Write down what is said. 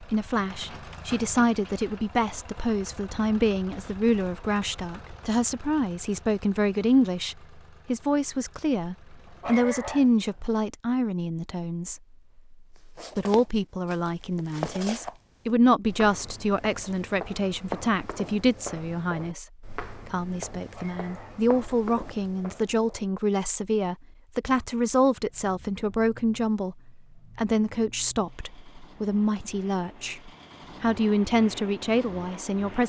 In a flash, she decided that it would be best to pose for the time being as the ruler of Graustark. To her surprise, he spoke in very good English. His voice was clear, and there was a tinge of polite irony in the tones. But all people are alike in the mountains. It would not be just to your excellent reputation for tact if you did so, Your Highness, calmly spoke the man. The awful rocking and the jolting grew less severe. The clatter resolved itself into a broken jumble, and then the coach stopped, with a mighty lurch. How do you intend to reach Edelweiss in your present